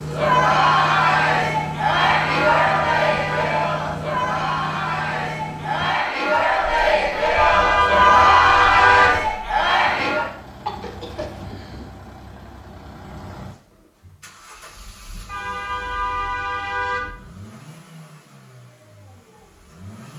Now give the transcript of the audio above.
(no speech)